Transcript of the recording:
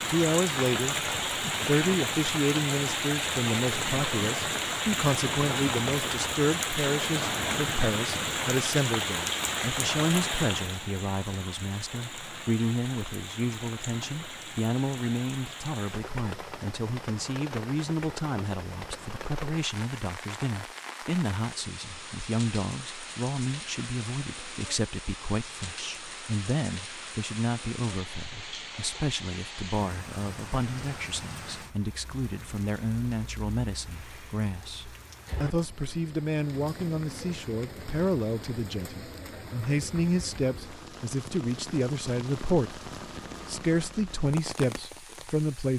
2 hours later, 30 officiating ministers from the most populous, and consequently the most disturbed parishes of Paris, had assembled there. After showing his pleasure at the arrival of his master, greeting him with his usual attention, the animal remained tolerably quiet until he conceived a reasonable time had elapsed for the preparation of the doctor's dinner. In the hot season, with young dogs, raw meat should be avoided, except it be quite fresh, and then they should not be overfed, especially if debarred of abundant exercise and excluded from their own natural medicine, grass. Athos perceived a man walking on the seashore parallel to the jetty, and hastening his steps as if to reach the other side of the port. Scarcely 20 steps from the place